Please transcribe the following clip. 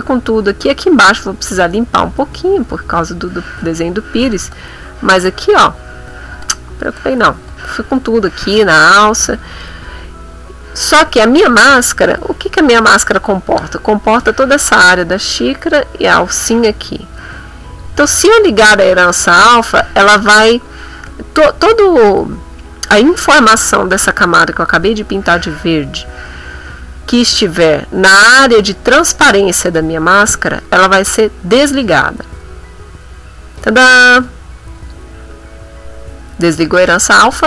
com tudo aqui. Aqui embaixo vou precisar limpar um pouquinho por causa do desenho do pires, mas aqui, ó, não preocupei não, fui com tudo aqui na alça. Só que a minha máscara, o que a minha máscara comporta? Comporta toda essa área da xícara e a alcinha aqui. Então, se eu ligar a herança alfa, ela vai... Toda a informação dessa camada que eu acabei de pintar de verde, que estiver na área de transparência da minha máscara, ela vai ser desligada. Tadã! Desligou a herança alfa.